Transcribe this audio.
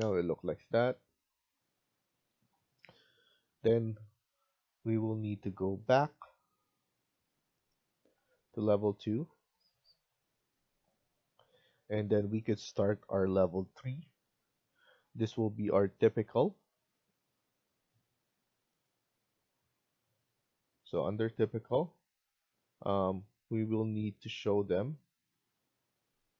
Now it look like that. Then we will need to go back to level 2, and then we could start our level 3. This will be our typical. So under typical, we will need to show them